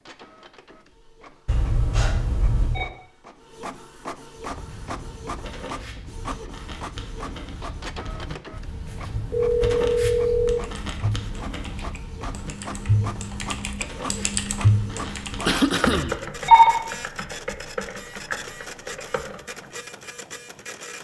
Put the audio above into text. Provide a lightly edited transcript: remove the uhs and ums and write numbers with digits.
(no speech)